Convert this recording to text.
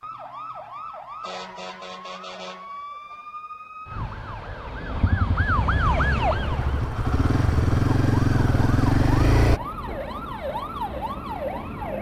(no speech)